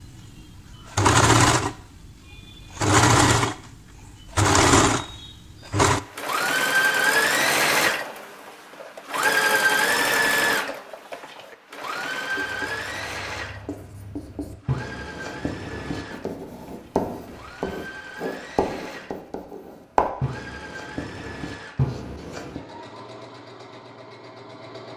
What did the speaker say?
(no speech)